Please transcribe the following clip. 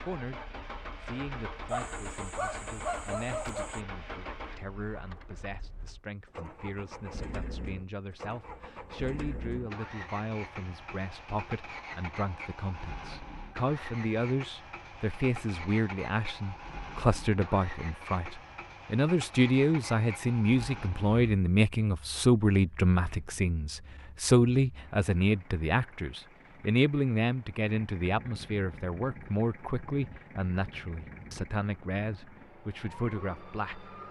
Cornered, seeing that flight was impossible, a message came with terror and possessed the strength and fearlessness of that strange other self. Shirley drew a little vial from his breast pocket and drank the contents. Cov and the others, their faces weirdly ashen, clustered about in fright. In other studios, I had seen music employed in the making of soberly dramatic scenes, solely as an aid to the actors, enabling them to get into the atmosphere of their work more quickly and naturally. Satanic Red, which would photograph black,